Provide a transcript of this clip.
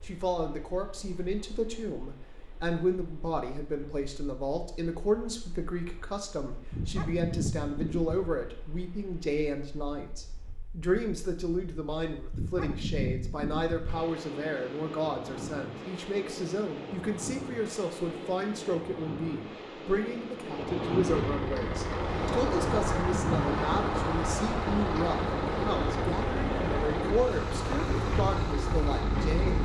She followed the corpse even into the tomb, and when the body had been placed in the vault, in accordance with the Greek custom, she began to stand vigil over it, weeping day and night. Dreams that delude the mind with flitting shades, by neither powers of air nor gods are sent. Each makes his own. You can see for yourselves what fine stroke it will be, bringing the captive to his own runways. Told this custom is another battles when the sea grew rough, and the house gathering from every corner, obscured with darkness the light of day.